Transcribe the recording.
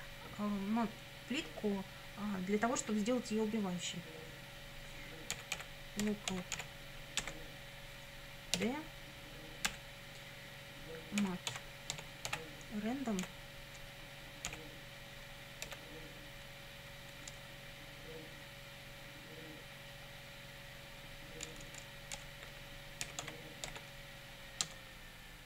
плитку для того, чтобы сделать ее убивающей. Local D Mat Random